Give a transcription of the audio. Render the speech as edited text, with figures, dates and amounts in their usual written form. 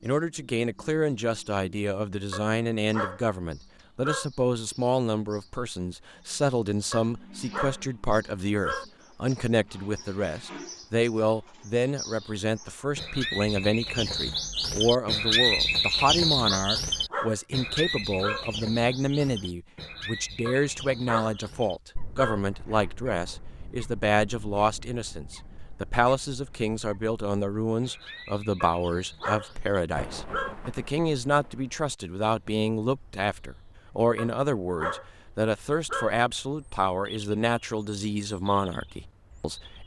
In order to gain a clear and just idea of the design and end of government, let us suppose a small number of persons settled in some sequestered part of the earth, unconnected with the rest. They will then represent the first peopling of any country, or of the world. The haughty monarch was incapable of the magnanimity which dares to acknowledge a fault. Government, like dress, is the badge of lost innocence. The palaces of kings are built on the ruins of the bowers of paradise. But the king is not to be trusted without being looked after, or, in other words, that a thirst for absolute power is the natural disease of monarchy.